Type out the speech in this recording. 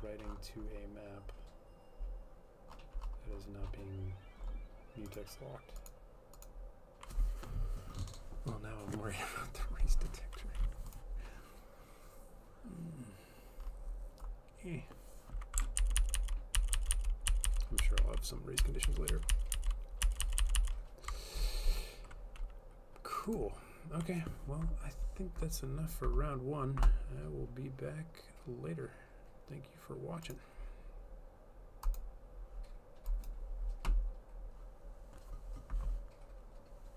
writing to a map that is not being mutex locked. Well, now I'm worried about the race detector. I'm sure I'll have some race conditions later. Cool. Okay, well, I think that's enough for round one. I will be back later. Thank you for watching.